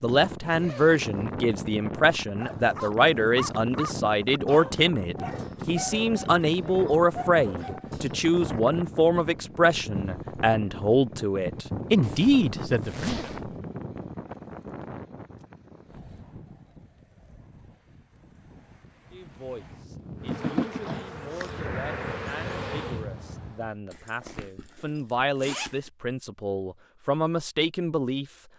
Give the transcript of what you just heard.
The left-hand version gives the impression that the writer is undecided or timid. He seems unable or afraid to choose one form of expression and hold to it. "Indeed," said the friend. The voice is usually more direct and vigorous than the passive. Often violates this principle from a mistaken belief